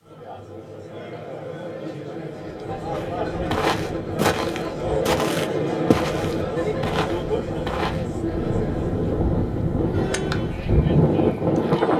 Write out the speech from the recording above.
(no speech)